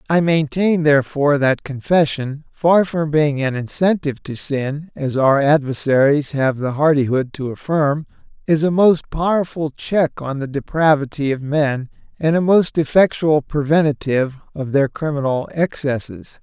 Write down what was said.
I maintain, therefore, that confession, far from being an incentive to sin, as our adversaries have the hardihood to affirm, is a most powerful check on the depravity of men and a most effectual preventative of their criminal excesses.